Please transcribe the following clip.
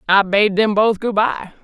I bade them both goodbye.